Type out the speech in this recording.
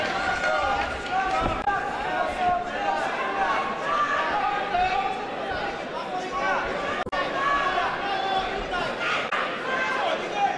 (no speech)